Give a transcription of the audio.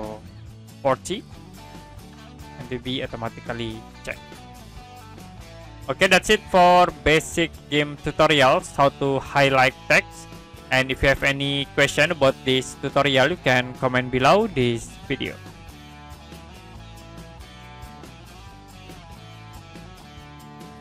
40, and will be automatically checked. Okay, that's it for basic game tutorials, how to highlight text. And if you have any question about this tutorial, you can comment below this video.